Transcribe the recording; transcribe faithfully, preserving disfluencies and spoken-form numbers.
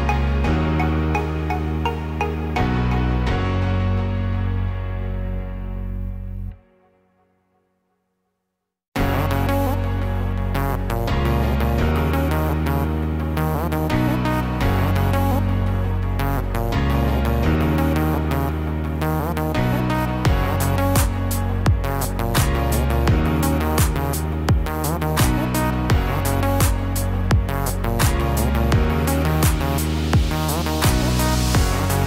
(no speech)